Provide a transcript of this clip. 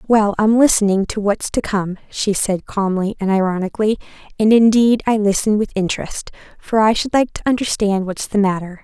"Well, I'm listening to what's to come," she said calmly and ironically, and indeed I listened with interest, for I should like to understand what's the matter.